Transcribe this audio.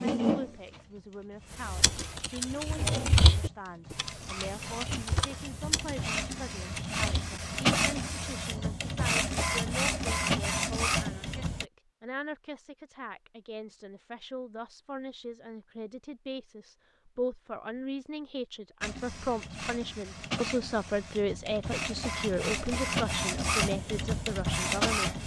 Lupex was a woman of talent whom no one seemed to understand, and therefore she was taking some pleasure in studying her character. These institutions of society were not therefore called anarchistic. An anarchistic attack against an official thus furnishes an accredited basis both for unreasoning hatred and for prompt punishment. Also suffered through its effort to secure open discussion of the methods of the Russian government.